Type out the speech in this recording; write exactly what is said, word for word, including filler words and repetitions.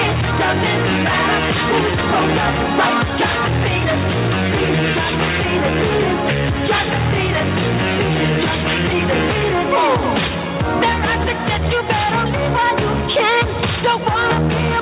(no speech)